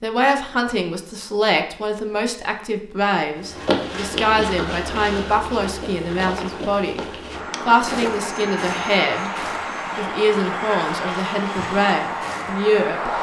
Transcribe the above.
Their way of hunting was to select one of the most active braves and disguise him by tying a buffalo skin around his body, fastening the skin of the head with ears and horns over the head of the brave. In Europe,